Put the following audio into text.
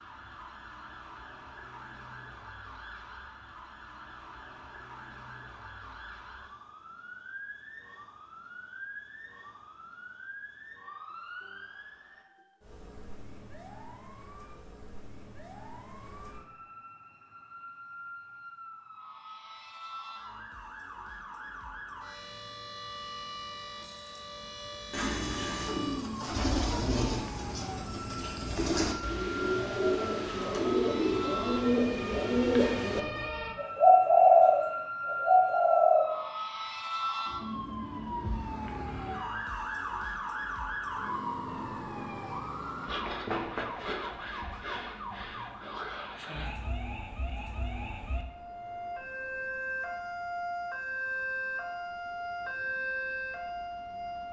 (no speech)